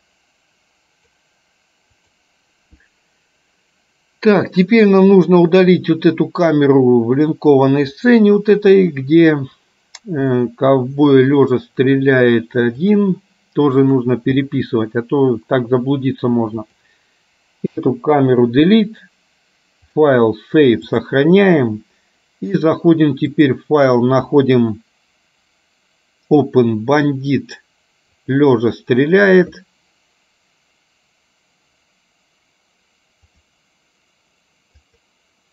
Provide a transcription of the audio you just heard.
Так, теперь нам нужно удалить вот эту камеру в линкованной сцене, вот этой, где ковбой лежа стреляет один. Тоже нужно переписывать, а то так заблудиться можно. Эту камеру delete, файл save сохраняем. И заходим теперь в файл, находим open бандит лежа стреляет.